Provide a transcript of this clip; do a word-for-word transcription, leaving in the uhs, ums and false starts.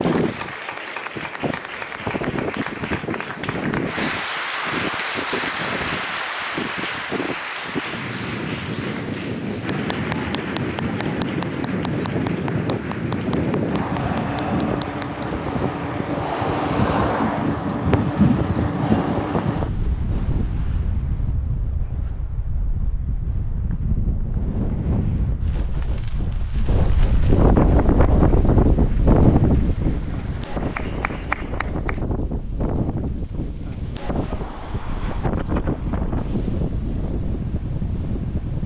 (no speech)